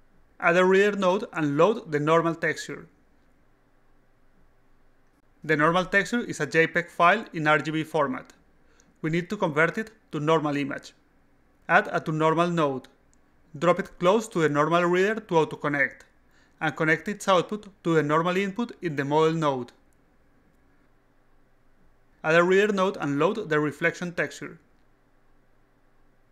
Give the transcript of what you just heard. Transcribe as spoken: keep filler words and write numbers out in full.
Add a reader node and load the normal texture. The normal texture is a JPEG file in R G B format. We need to convert it to normal image. Add a toNormal node. Drop it close to the normal reader to autoconnect, and connect its output to the normal input in the model node. Add a reader node and load the reflection texture.